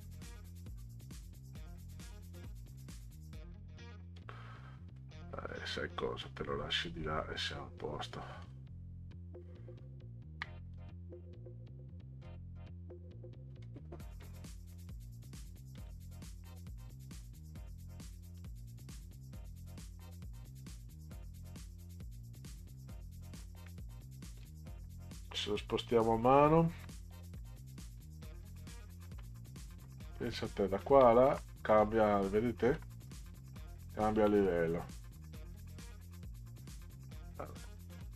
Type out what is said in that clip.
Sai cosa, te lo lasci di là e siamo a posto. Se lo spostiamo a mano, pensate, da qua a là cambia, vedete? Cambia livello.